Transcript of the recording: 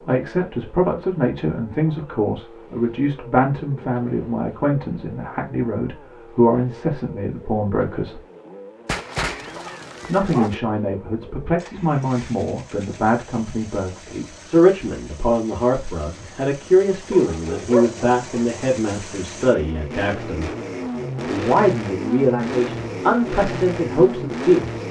I accept as products of nature and things of course a reduced bantam family of my acquaintance in the Hackney Road who are incessantly at the pawnbrokers. Nothing in shy neighbourhoods perplexes my mind more than the bad company birds keep. Sir Richmond, upon the hearthrug, had a curious feeling that he was back in the headmaster's study at Caxton. Widening realization, unprecedented hopes of the field.